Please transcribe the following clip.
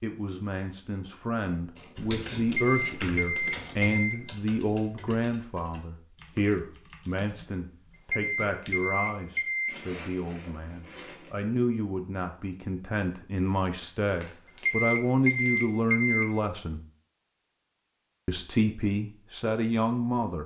It was Manston's friend with the Earth Ear and the old grandfather. "Here, Manston, take back your eyes," said the old man. "I knew you would not be content in my stead, but I wanted you to learn your lesson." "This teepee," said a young mother,